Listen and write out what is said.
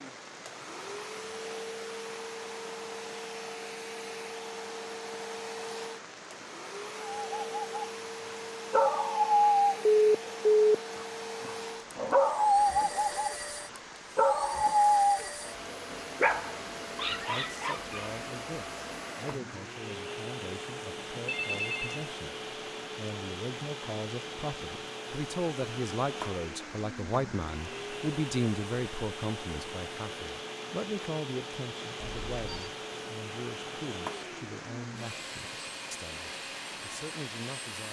To be told that he is like Courage, or like a white man, would be deemed a very poor compliment by a Catholic. Let me call the attention of the writer and endures prudence to their own maxims. I certainly do not desire